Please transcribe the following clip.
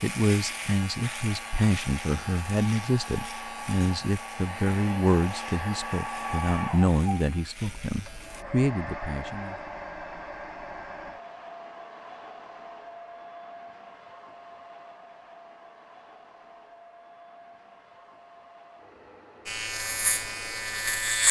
It was as if his passion for her hadn't existed, as if the very words that he spoke, without knowing that he spoke them, created the passion.